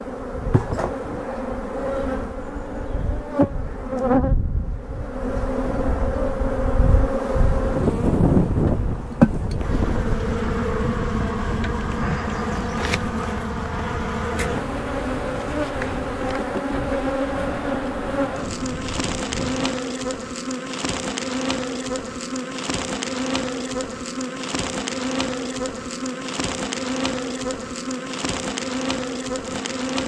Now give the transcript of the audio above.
(no speech)